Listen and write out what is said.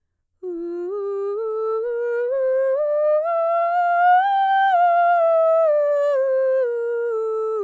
(no speech)